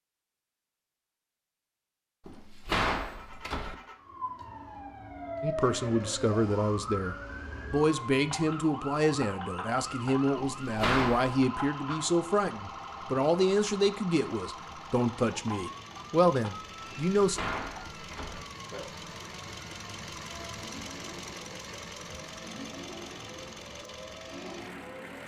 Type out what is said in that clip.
Any person would discover that I was there. Boys begged him to apply his antidote, asking him what was the matter and why he appeared to be so frightened. But all the answer they could get was, "Don't touch me." Well then, you know...